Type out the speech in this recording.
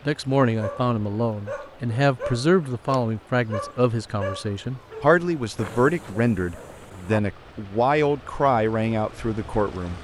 Next morning I found him alone, and have preserved the following fragments of his conversation. Hardly was the verdict rendered, then a wild cry rang out through the courtroom.